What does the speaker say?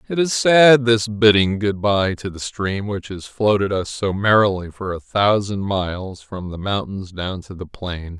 It is sad, this bidding goodbye to the stream which has floated us so merrily for 1,000 miles from the mountains down to the plain.